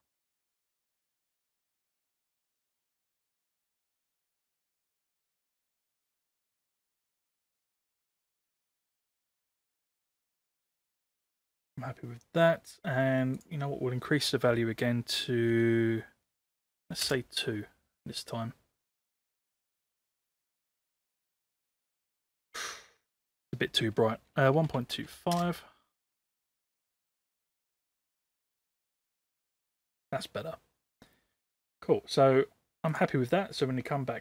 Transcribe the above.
I'm happy with that, and you know what, we'll increase the value again to, let's say 2 this time. A bit too bright. 1.25. That's better. Cool, so I'm happy with that. So when you come back